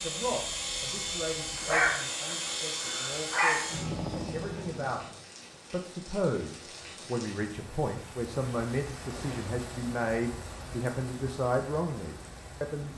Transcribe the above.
The rock, habituated to focus on unexpected and all sorts, everything about it. But suppose, when we reach a point where some momentous decision has to be made, we happen to decide wrongly. We happen